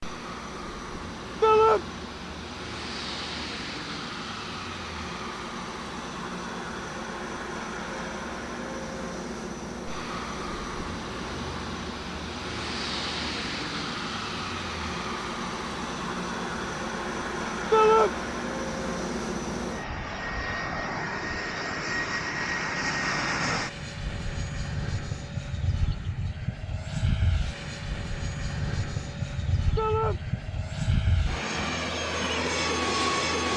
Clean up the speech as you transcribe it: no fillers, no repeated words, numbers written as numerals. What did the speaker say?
Philip! Philip!